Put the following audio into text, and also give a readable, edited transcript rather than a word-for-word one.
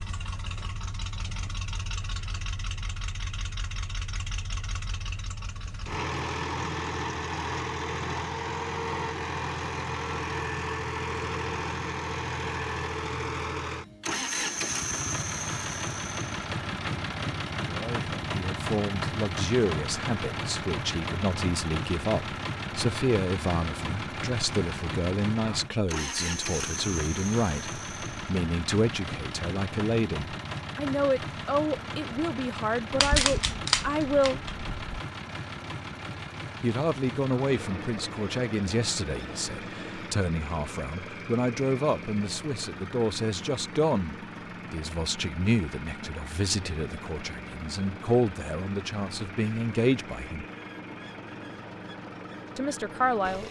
Formed luxurious habits which he could not easily give up. Sofia Ivanovna dressed the little girl in nice clothes and taught her to read and write, meaning to educate her like a lady. I know it. Oh, it will be hard, but I will. You'd hardly gone away from Prince Korchagin's yesterday, he said, turning half round, when I drove up and the Swiss at the door says, just gone. The izvozchik knew that Nekhludoff visited at the Korchagins and called there on the chance of being engaged by him. To Mr. Carlyle,